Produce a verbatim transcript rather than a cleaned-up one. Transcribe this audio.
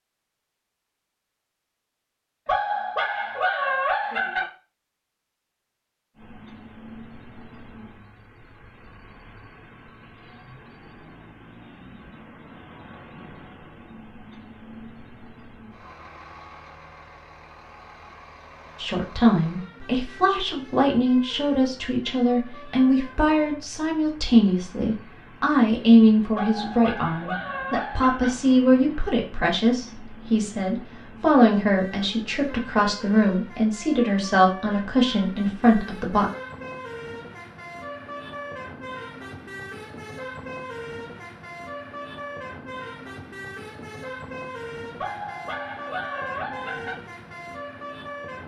Short time, a flash of lightning showed us to each other, and we fired simultaneously, I aiming for his right arm. "Let Papa see where you put it, precious," he said, following her as she tripped across the room and seated herself on a cushion in front of the box.